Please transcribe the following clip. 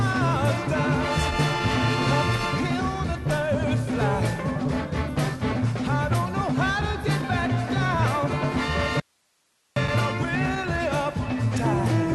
(no speech)